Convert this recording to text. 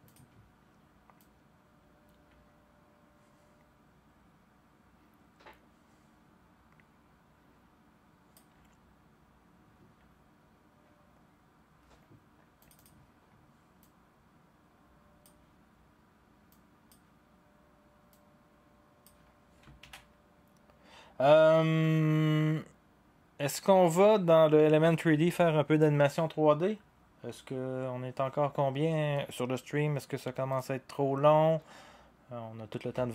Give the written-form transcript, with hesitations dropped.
Est-ce qu'on va dans le Element 3D faire un peu d'animation 3D? Est-ce qu'on est encore combien sur le stream? Est-ce que ça commence à être trop long? On a tout le temps de